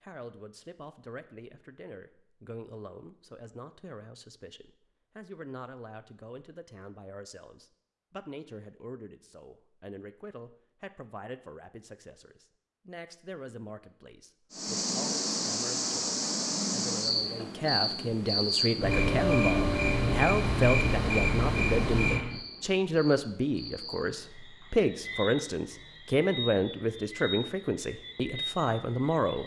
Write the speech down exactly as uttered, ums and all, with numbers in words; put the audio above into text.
Harold would slip off directly after dinner, going alone so as not to arouse suspicion, as we were not allowed to go into the town by ourselves. But nature had ordered it so, and in requital had provided for rapid successors. Next, there was the marketplace, with all its commerce joy. As a runaway calf came down the street like a cannonball, Harold felt that he had not lived in vain. Change there must be, of course. Pigs, for instance, came and went with disturbing frequency. At five on the morrow,